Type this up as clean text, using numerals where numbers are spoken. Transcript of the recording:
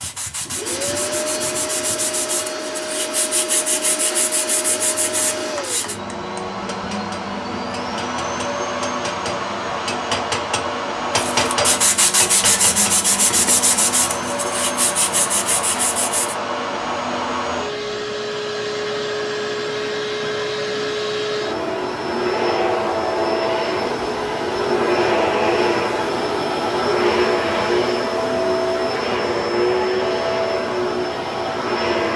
(no speech)